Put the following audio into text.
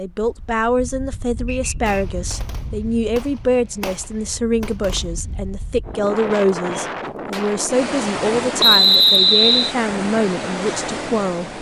They built bowers in the feathery asparagus. They knew every bird's nest in the syringa bushes and the thick guelder roses, and were so busy all the time that they rarely found a moment in which to quarrel.